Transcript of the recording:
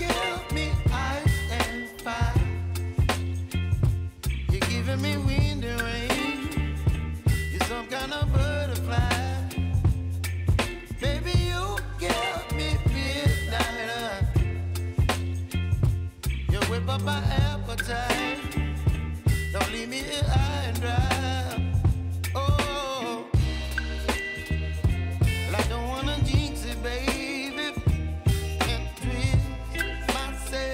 give me ice and fire. You're giving me wind and rain. You're some kind of butterfly. Baby, you give me midnight. You whip up my appetite. Don't leave me here high and dry. Oh, well, I don't wanna jinx it, baby.